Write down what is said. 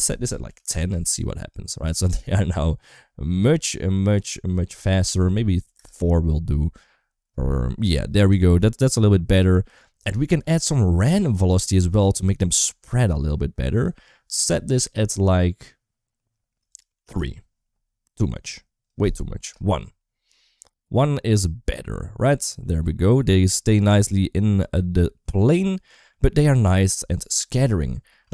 set this at like 10 and see what happens, right? So they are now much faster. Maybe 4 will do. Or yeah, there we go. That's a little bit better. And we can add some random velocity as well to make them spread a little bit better. Set this at like 3. Too much. Way too much. 1. 1 is better, right? There we go. They stay nicely in the plane, but they are nice and scattering.